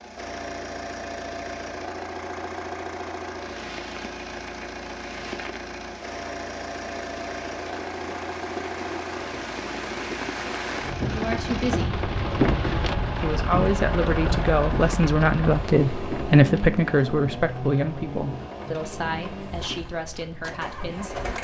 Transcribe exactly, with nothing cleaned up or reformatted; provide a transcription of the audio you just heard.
You are too busy. He was always at liberty to go if lessons were not neglected, and if the picnickers were respectable young people. Little sigh as she thrust in her hat pins.